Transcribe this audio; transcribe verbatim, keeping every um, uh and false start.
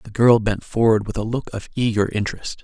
The girl bent forward with a look of eager interest.